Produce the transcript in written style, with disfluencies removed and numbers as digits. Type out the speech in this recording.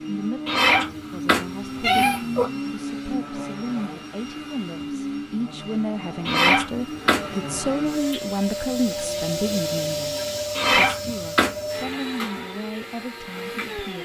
In the midst was a vast pavilion with superb saloon with 80 windows, each window having a lustre lit solely when the Caliph spent the evening there. The steward, sending him away every time he appeared.